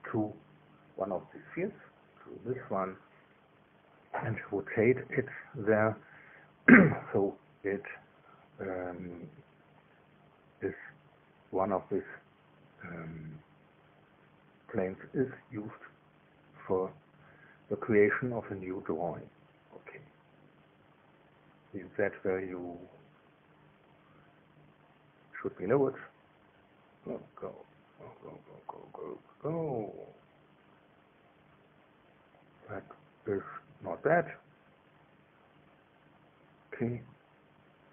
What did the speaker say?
to one of these fields, to this one, and rotate it there so it is one of these planes is used for the creation of a new drawing. Okay. Is that where you should be lowered? Go. That is not bad. Okay.